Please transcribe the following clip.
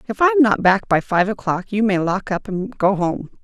If I'm not back by 5 o'clock, you may lock up and go home.